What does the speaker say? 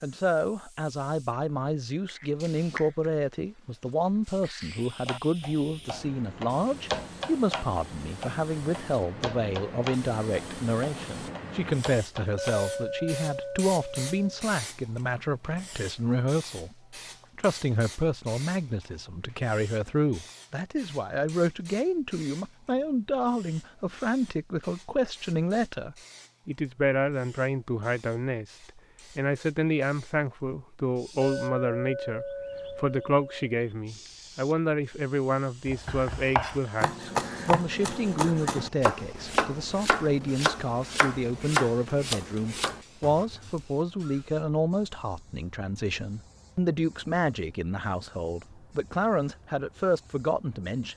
And so, as I by my Zeus-given incorporeity was the one person who had a good view of the scene at large, you must pardon me for having withheld the veil of indirect narration. She confessed to herself that she had too often been slack in the matter of practice and rehearsal, trusting her personal magnetism to carry her through. "That is why I wrote again to you, my own darling, a frantic little questioning letter." "It is better than trying to hide our nest, and I certainly am thankful to old Mother Nature for the cloak she gave me. I wonder if every one of these 12 eggs will hatch." From the shifting gloom of the staircase to the soft radiance cast through the open door of her bedroom was, for poor Zuleika, an almost heartening transition. And the Duke's magic in the household, that Clarence had at first forgotten to mention,